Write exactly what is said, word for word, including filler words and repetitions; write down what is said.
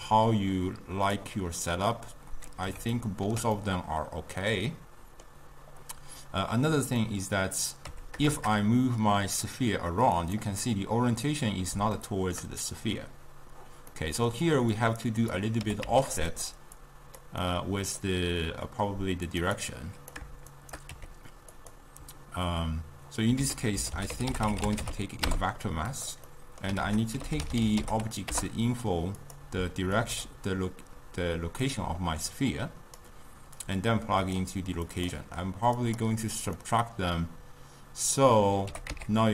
how you like your setup. I think both of them are okay. Uh, another thing is that if I move my sphere around, you can see the orientation is not towards the sphere. Okay, so here we have to do a little bit offset uh, with the uh, probably the direction. Um, so in this case, I think I'm going to take a vector mass, and I need to take the object's info, the direction, the, lo the location of my sphere, and then plug into the location. I'm probably going to subtract them. So now